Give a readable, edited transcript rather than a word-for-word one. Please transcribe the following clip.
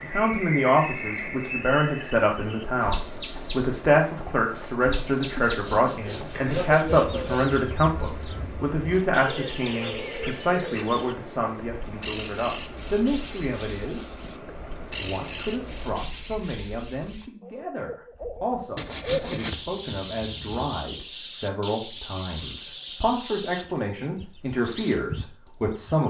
found him in the offices which the Baron had set up in the town, with a staff of clerks to register the treasure brought in, and to cast up the surrendered account books, with a view to ascertaining precisely what were the sums yet to be delivered up. The mystery of it is, what could have brought so many of them together? Also, it is spoken of as dried several times. Phosphor's explanation interferes with some of